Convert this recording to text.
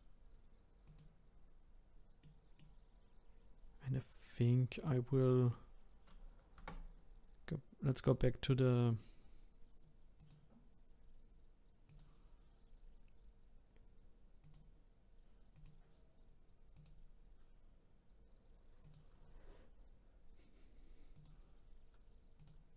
And I think I will go, let's go back to the